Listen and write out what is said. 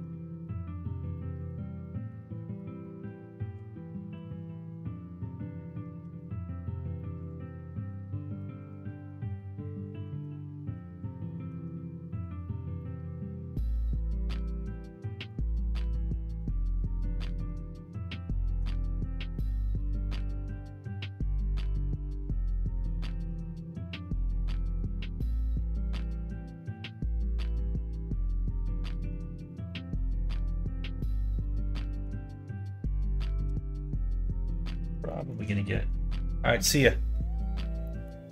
Probably gonna get. All right, see ya.